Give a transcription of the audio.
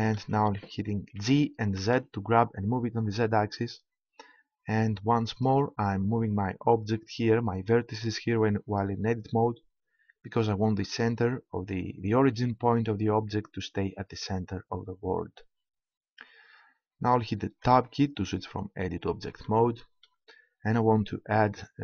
and now hitting Z and Z to grab and move it on the Z axis. And once more I'm moving my object here, my vertices here while in edit mode, because I want the center of the origin point of the object to stay at the center of the world. Now I'll hit the Tab key to switch from edit object mode, and I want to add